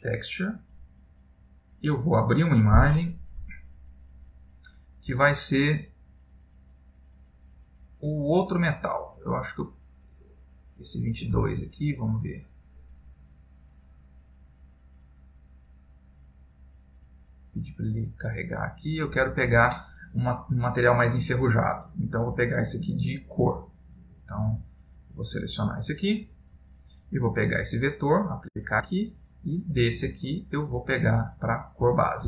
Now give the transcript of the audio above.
Texture. Eu vou abrir uma imagem que vai ser o outro metal. Eu acho que esse 22 aqui, vamos ver. Pedir para ele carregar aqui. Eu quero pegar um material mais enferrujado. Então eu vou pegar esse aqui de cor. Então eu vou selecionar esse aqui e vou pegar esse vetor, aplicar aqui, e desse aqui eu vou pegar para cor base.